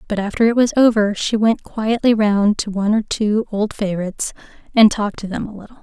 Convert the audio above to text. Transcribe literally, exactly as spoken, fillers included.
but after it was over, she went quietly round to one or two old favorites and talked to them a little.